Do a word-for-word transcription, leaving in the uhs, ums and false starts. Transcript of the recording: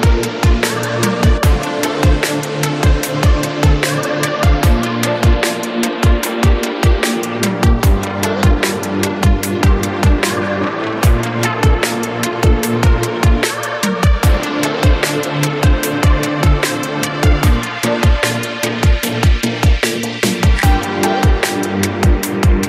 (no speech)